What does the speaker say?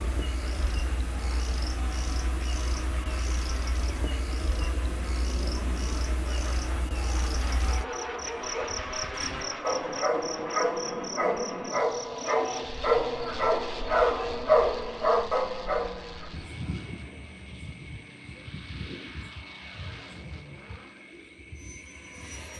(no speech)